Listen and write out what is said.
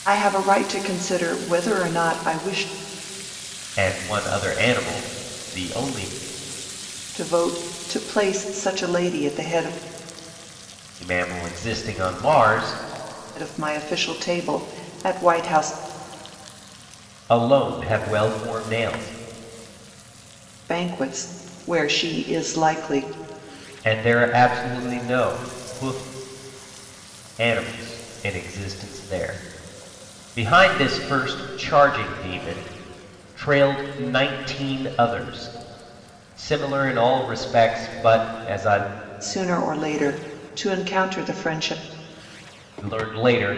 I have a right to consider whether or not I wish... And one other animal, the only... To vote to place such a lady at the head of... The mammal existing on Mars... Of my official table at White House... Alone have well-formed nails. Banquets, where she is likely... And there are absolutely no animals in existence there. Behind this first charging demon trailed 19 others, similar in all respects, but as I... Sooner or later, to encounter the friendship. Learned later